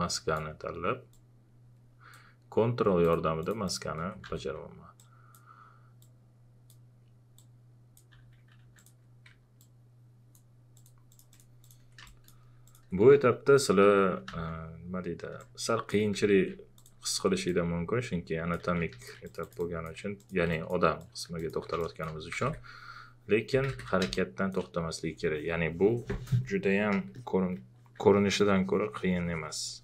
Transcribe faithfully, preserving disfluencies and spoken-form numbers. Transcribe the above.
maskani tanlab Ctrl yordamida maskani bajaraman. Bu etapda sizlar nima deydi, sal qiyinchilik his qilishinglar mumkin, chunki anatomik etap bo'lgani uchun, ya'ni odam qismiga to'xtalayotganimiz uchun, lekin harakatdan to'xtamaslik kerak. Ya'ni bu juda ham ko'rinishidan ko'ra qiyin emas.